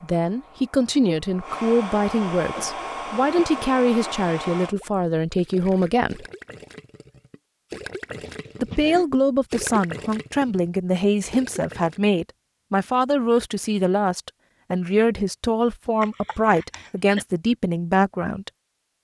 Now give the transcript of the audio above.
Then he continued in cool, biting words. Why don't he carry his charity a little farther and take you home again? The pale globe of the sun hung trembling in the haze himself had made. My father rose to see the last, and reared his tall form upright against the deepening background.